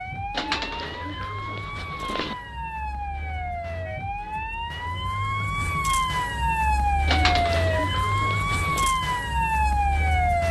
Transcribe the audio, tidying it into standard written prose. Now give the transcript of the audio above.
(no speech)